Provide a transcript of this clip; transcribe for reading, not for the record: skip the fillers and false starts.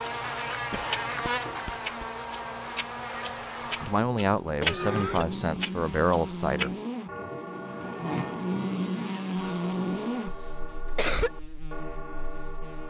My only outlay was 75 cents for a barrel of cider.